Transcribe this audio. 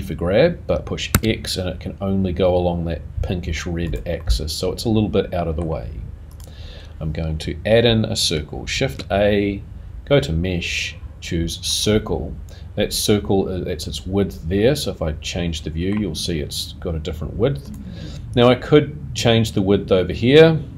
for grab, but push X and it can only go along that pinkish red axis, so it's a little bit out of the way. I'm going to add in a circle. Shift A, go to Mesh, choose Circle. That circle, that's its width there, so if I change the view, you'll see it's got a different width. Now I could change the width over here.